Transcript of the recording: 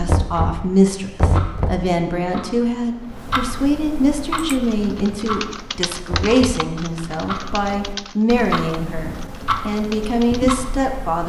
cast-off mistress of Van Brandt, who had persuaded Mr. Germain into disgracing himself by marrying her and becoming the stepfather